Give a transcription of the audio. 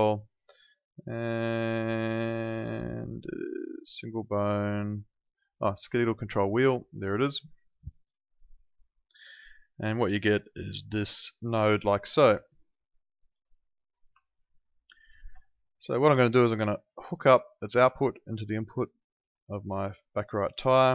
and single bone, skeletal control wheel, there it is. And what you get is this node like so. So what I'm going to do is I'm going to hook up its output into the input of my back right tire.